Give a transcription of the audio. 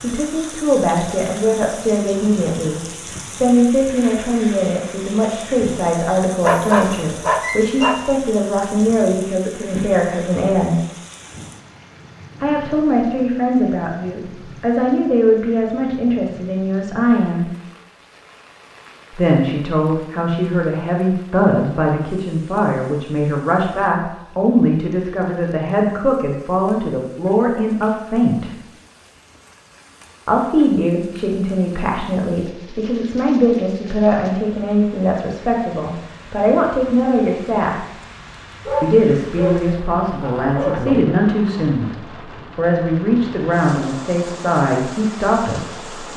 With the big tool basket, I drove upstairs immediately, spending 15 or 20 minutes with a much tree-sized article of furniture, which he suspected of rocking merely because it couldn't bear Cousin Anne. I have told my 3 friends about you, as I knew they would be as much interested in you as I am. Then she told how she heard a heavy thud by the kitchen fire, which made her rush back, only to discover that the head cook had fallen to the floor in a faint. I'll feed you, she continued passionately, because it's my business to put out on taking anything that's respectable, but I won't take none of your staff. We did as speedily as possible, and succeeded none too soon, for as we reached the ground on the safe side, he stopped us.